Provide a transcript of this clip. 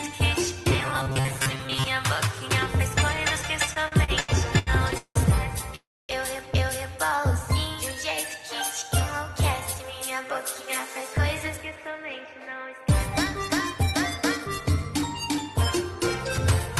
(no speech)